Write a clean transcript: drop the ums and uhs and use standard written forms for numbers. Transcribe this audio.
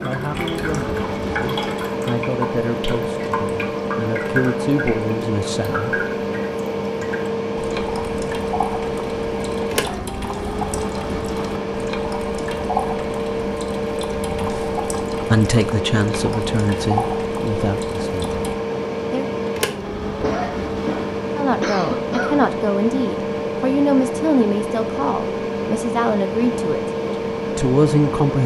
I haven't done it. I gotta get her toasted. And I've killed 2 boars in a cell. And take the chance of eternity without this one. I cannot go indeed, for you know Miss Tilney may still call. Mrs. Allen agreed to it. 'Twas incomprehensible.